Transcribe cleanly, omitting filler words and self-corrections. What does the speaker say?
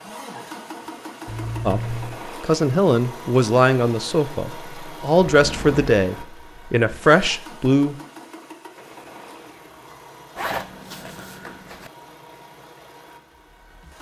Up, Cousin Helen was lying on the sofa, all dressed for the day, in a fresh blue